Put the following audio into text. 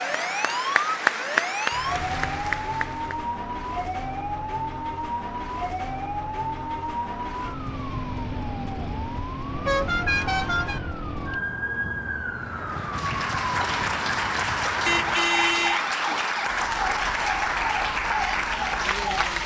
(no speech)